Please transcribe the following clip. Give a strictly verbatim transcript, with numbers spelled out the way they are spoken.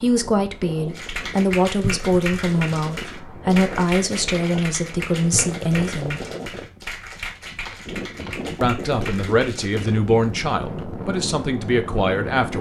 He was quite pale, and the water was pouring from her mouth, and her eyes were staring as if they couldn't see anything. Wrapped up in the heredity of the newborn child, but is something to be acquired afterwards.